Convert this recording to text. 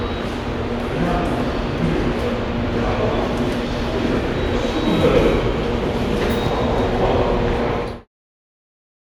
(no speech)